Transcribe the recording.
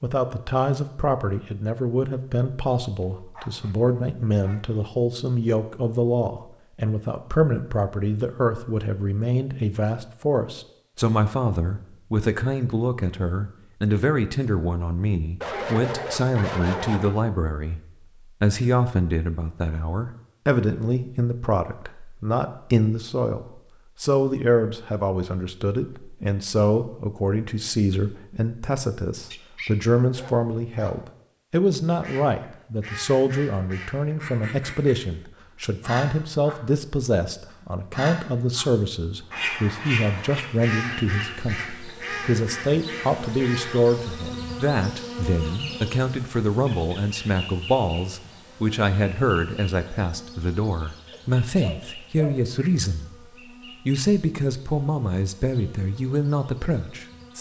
Without the ties of property it never would have been possible to subordinate men to the wholesome yoke of the law; and without permanent property the earth would have remained a vast forest. So my father, with a kind look at her, and a very tender one on me, went silently to the library, as he often did about that hour, evidently in the product, not in the soil. So the Arabs have always understood it, and so, according to Caesar and Tacitus, the Germans formerly held. It was not right that the soldier, on returning from an expedition, should find himself dispossessed on account of the services which he had just rendered to his country. His estate ought to be restored to him. That, then, accounted for the rumble and smack of balls which I had heard as I passed the door. "My faith, here is reason. You say because poor mamma is buried there you will not approach,"